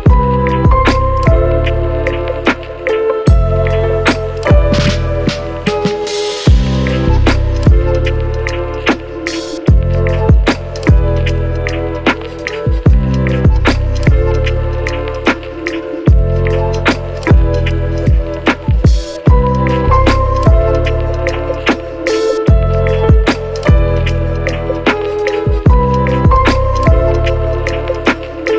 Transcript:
(no speech)